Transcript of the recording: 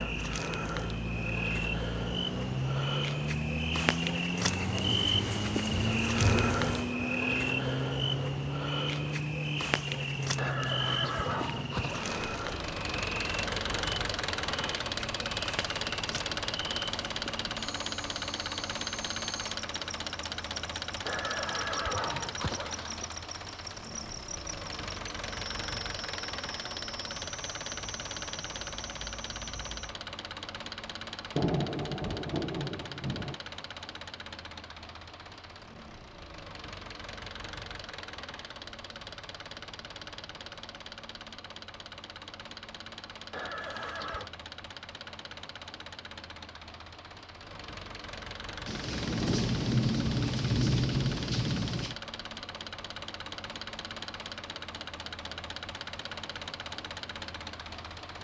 (no speech)